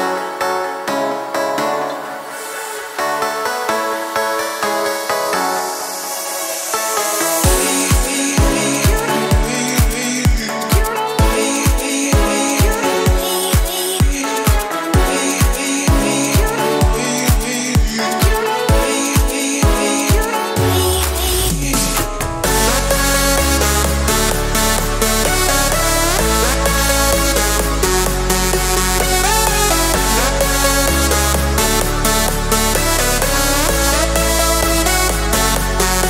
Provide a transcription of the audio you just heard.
(no speech)